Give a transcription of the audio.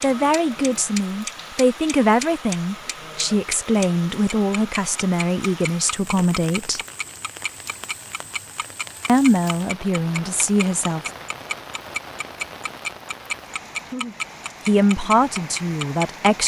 "They're very good to me. They think of everything," she exclaimed with all her customary eagerness to accommodate. Mel appearing to see herself. "He imparted to you that